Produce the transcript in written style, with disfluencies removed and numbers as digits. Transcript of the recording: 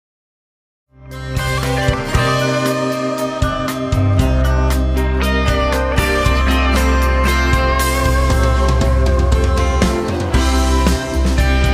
(no speech)